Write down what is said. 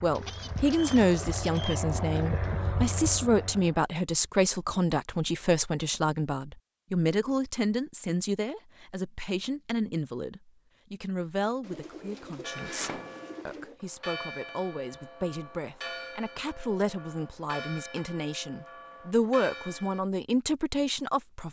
Well, Higgins knows this young person's name. My sister wrote to me about her disgraceful conduct when she first went to Schlangenbad. Your medical attendant sends you there as a patient and an invalid. You can revel with a clear conscience. He spoke of it always with bated breath, and a capital letter was implied in his intonation. The work was one on the interpretation of